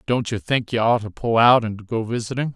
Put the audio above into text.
Don't you think you ought to pull out and go visiting?